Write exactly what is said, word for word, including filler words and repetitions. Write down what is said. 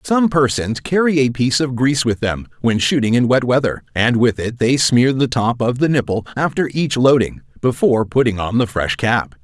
Some persons carry a piece of grease with them when shooting in wet weather, and with it they smear the top of the nipple after each loading, before putting on the fresh cap.